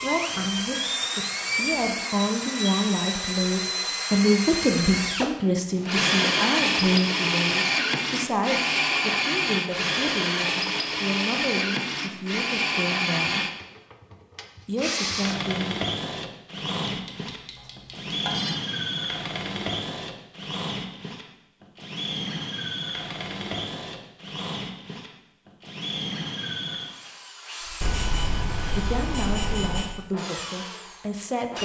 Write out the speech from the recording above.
Well, you have already one life to live, and it would be interesting to see our brain evolve. Besides, it will be dedicating to a memory if you get brain rot. Here's a fun thing. We can now fly for 2 seconds. I said